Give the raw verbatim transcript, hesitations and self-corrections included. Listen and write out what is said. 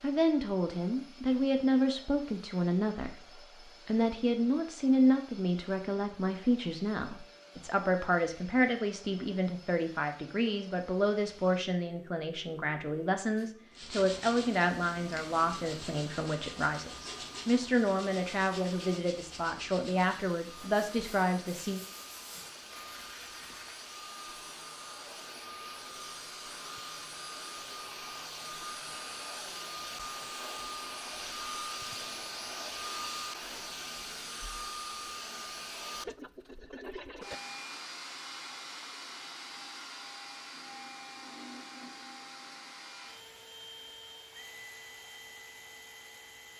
I then told him that we had never spoken to one another, and that he had not seen enough of me to recollect my features now. Its upper part is comparatively steep even to thirty-five degrees, but below this portion the inclination gradually lessens, till its elegant outlines are lost in the plain from which it rises. Mister Norman, a traveller who visited the spot shortly afterward, thus describes the sea.